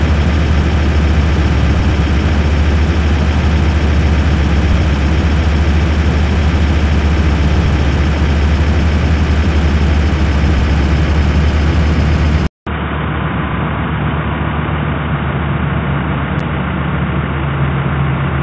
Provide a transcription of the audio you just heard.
(no speech)